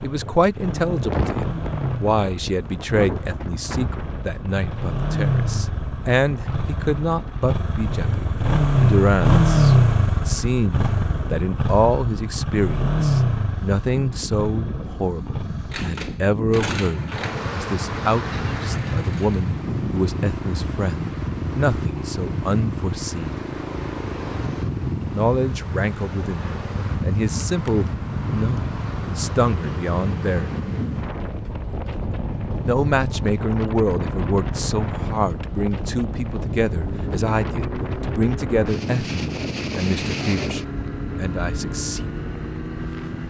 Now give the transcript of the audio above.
It was quite intelligible to him why she had betrayed Ethne's secret that night upon the terrace, and he could not but be gentle. Durrance, it seemed that in all his experience nothing so horrible had ever occurred as this outburst by the woman who was Ethne's friend. Nothing so unforeseen. Knowledge rankled within him, and his simple "No" stung her beyond bearing. No matchmaker in the world ever worked so hard to bring two people together as I did to bring together Ethne and Mr. Feversham, and I succeeded.